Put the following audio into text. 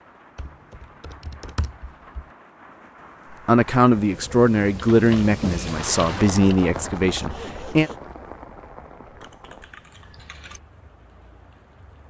on account of the extraordinary glittering mechanism I saw busy in the excavation. And